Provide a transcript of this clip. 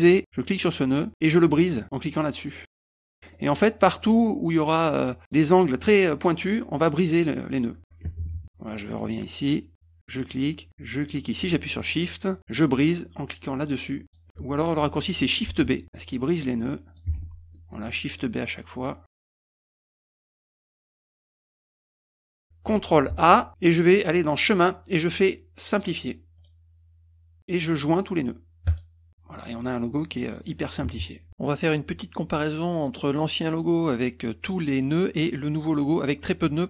je clique sur ce nœud et je le brise en cliquant là-dessus. Et en fait, partout où il y aura des angles très pointus, on va briser les nœuds. Voilà, je reviens ici, je clique ici, j'appuie sur Shift, je brise en cliquant là-dessus. Ou alors le raccourci c'est Shift B, parce qu'il brise les nœuds. Voilà, Shift B à chaque fois. CTRL A, et je vais aller dans chemin, et je fais simplifier. Et je joins tous les nœuds. Voilà, et on a un logo qui est hyper simplifié. On va faire une petite comparaison entre l'ancien logo avec tous les nœuds et le nouveau logo avec très peu de nœuds